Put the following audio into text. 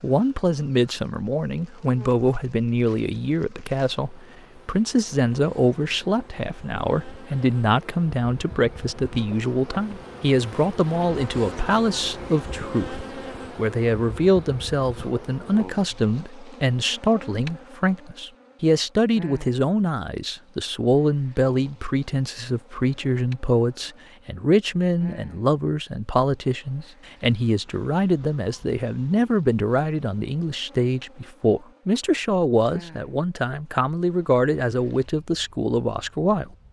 One pleasant midsummer morning, when Bobo had been nearly a year at the castle, Princess Zenza overslept half an hour and did not come down to breakfast at the usual time. He has brought them all into a palace of truth, where they have revealed themselves with an unaccustomed and startling frankness. He has studied with his own eyes the swollen-bellied pretenses of preachers and poets, and rich men and lovers and politicians, and he has derided them as they have never been derided on the English stage before. Mr. Shaw was, at one time, commonly regarded as a wit of the school of Oscar Wilde.